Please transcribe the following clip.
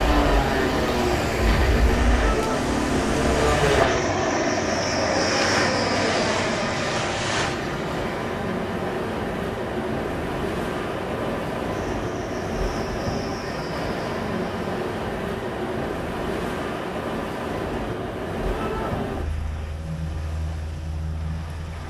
(no speech)